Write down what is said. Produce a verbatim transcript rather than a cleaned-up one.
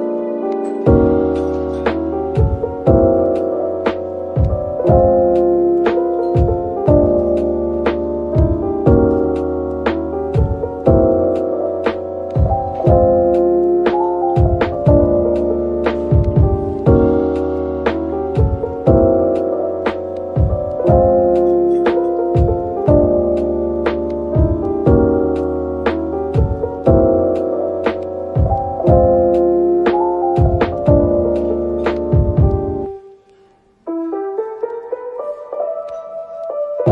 (no speech)